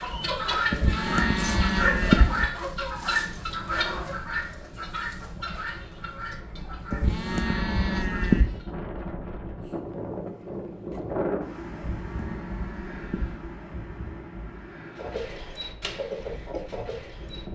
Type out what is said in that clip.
(no speech)